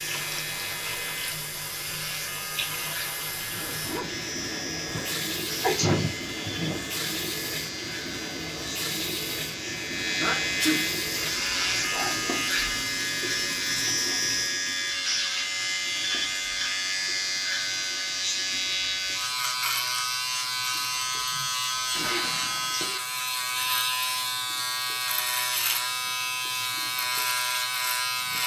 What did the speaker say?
(no speech)